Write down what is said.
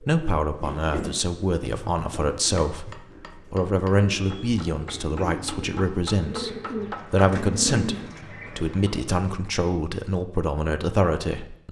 No power upon earth is so worthy of honor for itself, or of reverential obedience to the rights which it represents, that I would consent to admit its uncontrolled and all-predominant authority.